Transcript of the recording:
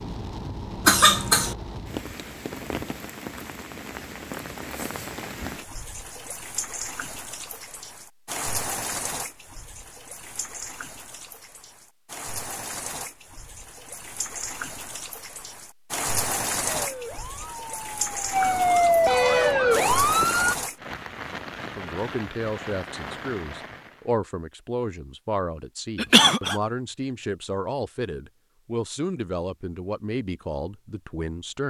Broken tail shafts and screws, or from explosions far out at sea. The modern steamships are all fitted, will soon develop into what may be called the twin stern.